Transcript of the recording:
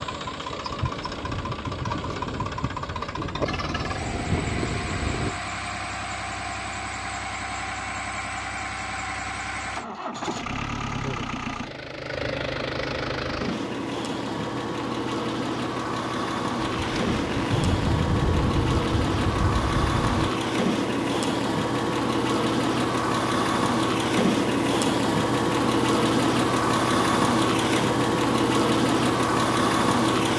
(no speech)